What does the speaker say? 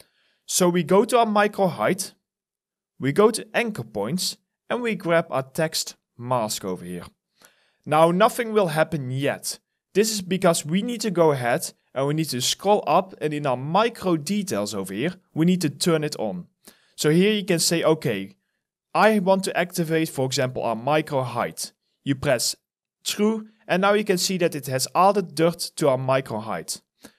So we go to our micro height, we go to anchor points, and we grab our text mask over here. Now nothing will happen yet. This is because we need to go ahead and we need to scroll up, and in our micro details over here, we need to turn it on. So here you can say, okay, I want to activate, for example, our micro height. You press true, and now you can see that it has added dirt to our micro height.